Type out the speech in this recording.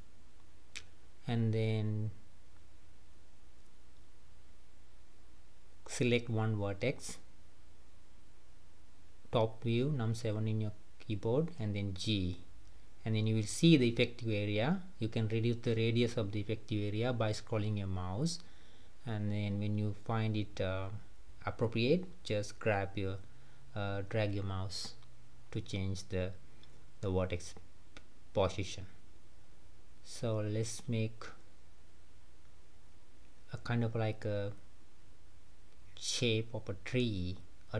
and then select one vertex, top view, num7 in your keyboard, and then G, and then you will see the effective area. You can reduce the radius of the effective area by scrolling your mouse, and then when you find it appropriate, just drag your mouse to change the vertex position. So let's make a kind of like a shape of a tree, a